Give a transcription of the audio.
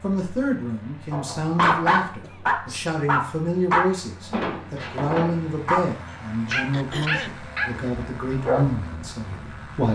From the third room came sounds of laughter, the shouting of familiar voices, the growling of a bear, and general commotion. Look out at the great room and say,